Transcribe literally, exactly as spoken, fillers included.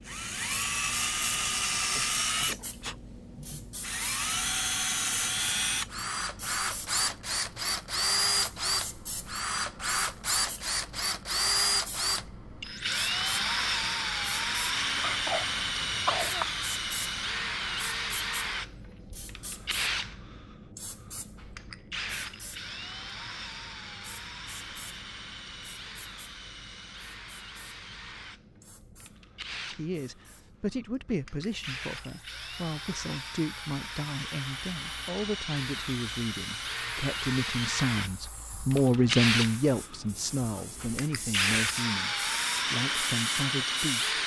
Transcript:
He is, but it would be a position for her, while this old Duke might die any day. All the time that he was reading, kept emitting sounds, more resembling yelps and snarls than anything more human, like some savage beast